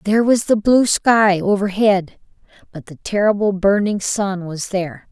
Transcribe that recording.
There was the blue sky overhead, but the terrible burning sun was there.